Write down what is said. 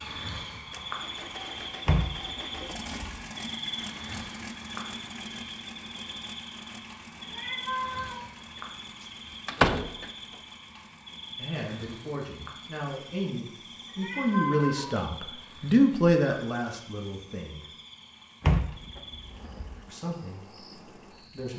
And it's forging. Now, Amy, before you really stop, do play that last little thing. Or something. There's